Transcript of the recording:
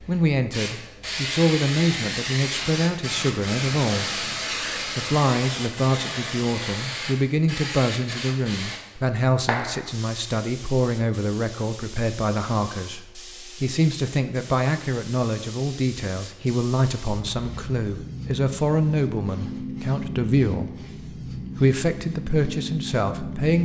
When we entered, we saw with amazement that he had spread out his sugar out of all. The flies, lethargic with the autumn, were beginning to buzz into the room. Van Helsing sits in my study poring over the record prepared by the Harkers. He seems to think that by accurate knowledge of all details he will light upon some clue. Is a foreign nobleman, Count de Ville, who effected the purchase himself, paying